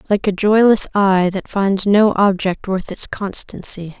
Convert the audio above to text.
like a joyless eye that finds no object worth its constancy.